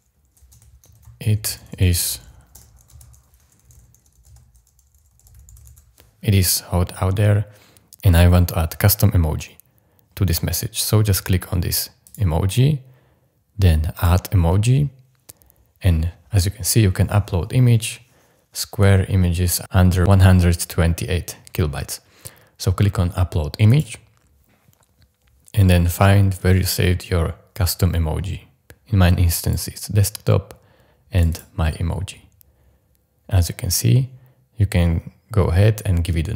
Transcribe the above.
It is hot out there, and I want to add custom emoji to this message. So just click on this emoji, then add emoji, and as you can see, you can upload image, square images under 128 kilobytes. So click on upload image, and then find where you saved your custom emoji. In my instance, it's desktop and my emoji. As you can see, you can go ahead and give it a